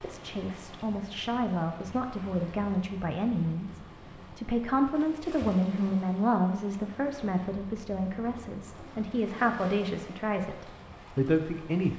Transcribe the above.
This chaste, almost shy love was not devoid of gallantry by any means. To pay compliments to the woman whom a man loves is the first method of bestowing caresses, and he is half audacious who tries it. I don't think anything